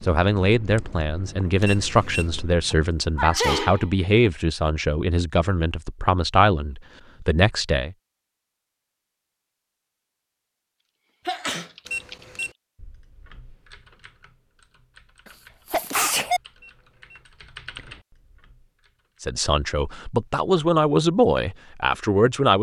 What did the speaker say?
So having laid their plans and given instructions to their servants and vassals how to behave to Sancho in his government of the Promised Island, the next day, said Sancho, "But that was when I was a boy. Afterwards, when I was